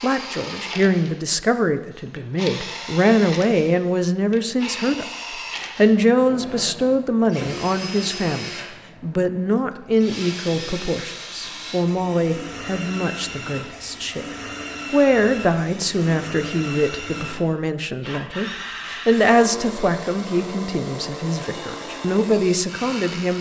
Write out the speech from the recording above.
Black George, hearing the discovery that had been made, ran away and was never since heard of. And Jones bestowed the money on his family, but not in equal proportions, for Molly had much the greatest share. Ware died soon after he writ the before-mentioned letter, and as to Thwackum, he continues at his vicarage. Nobody seconded him